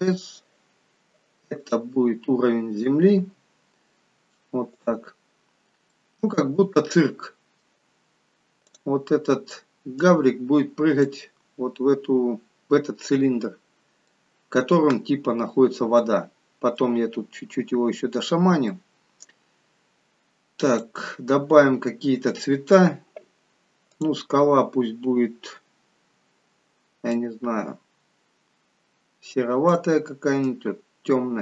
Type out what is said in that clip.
S. Это будет уровень земли. Вот так. Ну, как будто цирк. Вот этот гаврик будет прыгать вот в этот цилиндр, в котором типа находится вода. Потом я тут чуть-чуть его еще дошаманю. Так, добавим какие-то цвета. Ну, скала пусть будет, я не знаю, сероватая какая-нибудь, темная.